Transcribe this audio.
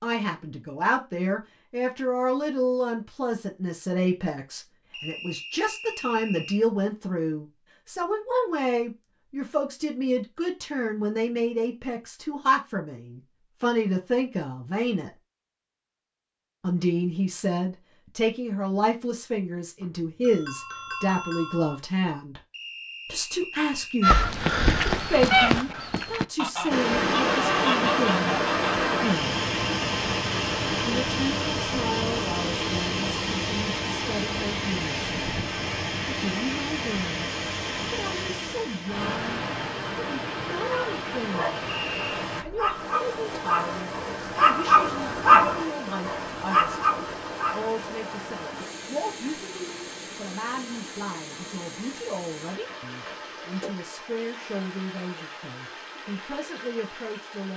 I happened to go out there after our little unpleasantness at Apex, and it was just the time the deal went through. So in one way your folks did me a good turn when they made Apex too hot for me. Funny to think of, ain't it?" "Undine," he said, taking her lifeless fingers into his dapperly gloved hand, "just to ask you, to beg you, not to say anything of this kind again, here." With a twinkling smile at Alice, continued to study her humorously. "I give you my word. But you're so young. You don't know anything. And you're hardly tired. I wish you knew all your life I was all's made to say, more beautiful for the man who's blind with your beauty already." Into a square-shouldered overcoat he presently approached the